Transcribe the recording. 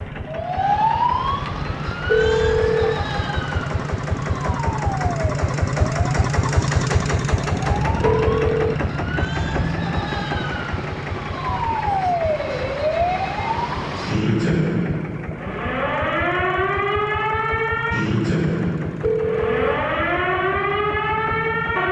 (no speech)